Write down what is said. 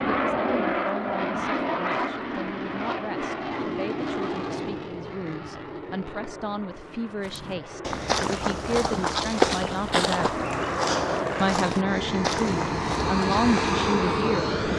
because I couldn't get on while he suffered much, though he would not rest, forbade the children to speak of his wounds, and pressed on with feverish haste, as if he feared that his strength might not go out, might have nourishing food, and longed to shew the hero